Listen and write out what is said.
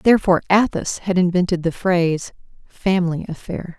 Therefore, Athos had invented the phrase family affair.